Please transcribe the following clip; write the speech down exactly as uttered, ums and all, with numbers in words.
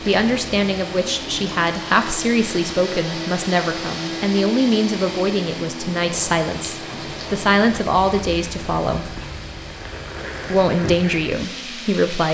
the understanding of which she had half-seriously spoken must never come, and the only means of avoiding it was tonight's silence, the silence of all the days to follow. "Won't endanger you," he replied